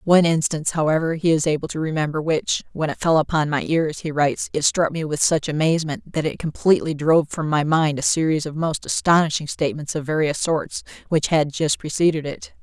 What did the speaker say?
One instance, however, he is able to remember which, when it fell upon my ears, he writes, it struck me with such amazement that it completely drove from my mind a series of most astonishing statements of various sorts which had just preceded it.